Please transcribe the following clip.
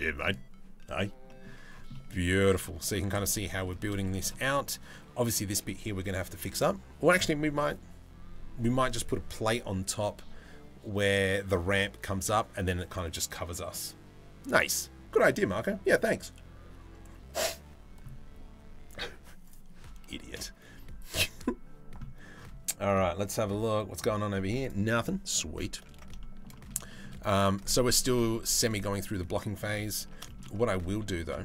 Yeah, mate. Hey. Beautiful. So you can kind of see how we're building this out. Obviously this bit here we're going to have to fix up. Well, actually we might just put a plate on top where the ramp comes up and then it kind of just covers us. Nice. Good idea, Marco. Yeah, thanks. Idiot. All right, let's have a look. What's going on over here? Nothing. Sweet. So we're still semi going through the blocking phase. What I will do though